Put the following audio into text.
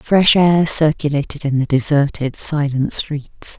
Fresh air circulated in the deserted, silent streets.